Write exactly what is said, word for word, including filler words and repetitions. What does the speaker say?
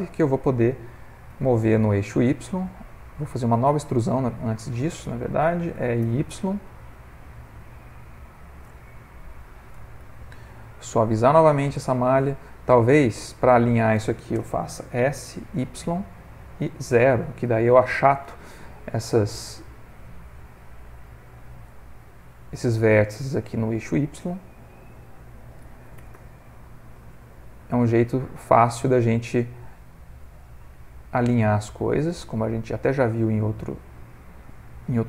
que eu vou poder mover no eixo Y. Vou fazer uma nova extrusão antes disso, na verdade, é Y. Suavizar novamente essa malha. Talvez, para alinhar isso aqui, eu faça S, Y e zero, que daí eu achato essas, esses vértices aqui no eixo Y. É um jeito fácil da gente alinhar as coisas, como a gente até já viu em outro, em